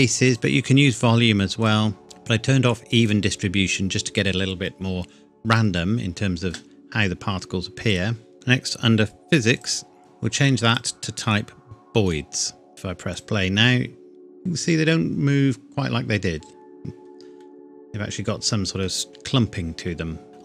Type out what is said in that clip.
bases, but you can use volume as well. But I turned off even distribution just to get it a little bit more random in terms of how the particles appear. Next, under physics, we'll change that to type Boids. If I press play now, you can see they don't move quite like they did. They've actually got some sort of clumping to them.